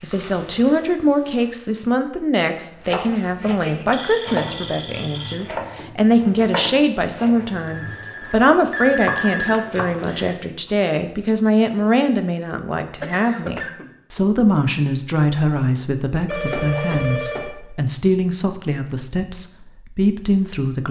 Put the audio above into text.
If they sell 200 more cakes this month and next, they can have the lamp by Christmas, Rebecca answered, and they can get a shade by summertime. But I'm afraid I can't help very much after today, because my Aunt Miranda may not like to have me." So the Marchioness dried her eyes with the backs of her hands, and stealing softly up the steps, peeped in through the